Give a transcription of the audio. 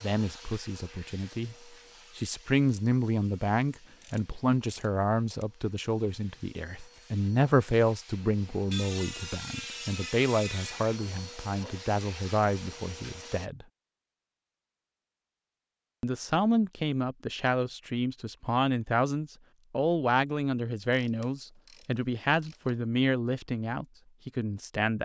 Then is Pussy's opportunity. She springs nimbly on the bank, and plunges her arms up to the shoulders into the earth, and never fails to bring poor Molly to bank, and the daylight has hardly had time to dazzle his eyes before he is dead. The salmon came up the shallow streams to spawn in thousands, all waggling under his very nose, and to be hazarded for the mere lifting out. He couldn't stand that.